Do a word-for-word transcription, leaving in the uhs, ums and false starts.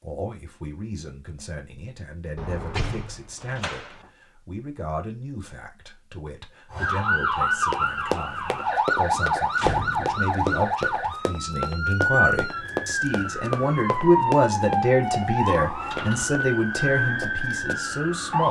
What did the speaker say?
or if we reason concerning it and endeavour to fix its standard, we regard a new fact, to wit, the general tastes of mankind, or some such fact which may be the object of reasoning and inquiry. Steeds, and wondered who it was that dared to be there, and said they would tear him to pieces so small